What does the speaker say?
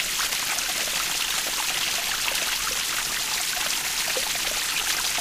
(no speech)